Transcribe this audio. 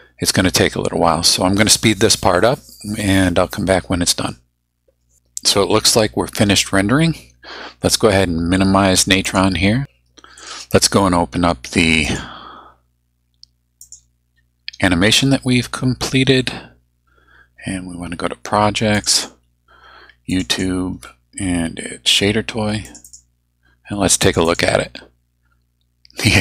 it's going to take a little while. So I'm going to speed this part up and I'll come back when it's done. So it looks like we're finished rendering. Let's go ahead and minimize Natron here. Let's go and open up the animation that we've completed. And we want to go to Projects, YouTube, and it's Shader Toy. And let's take a look at it.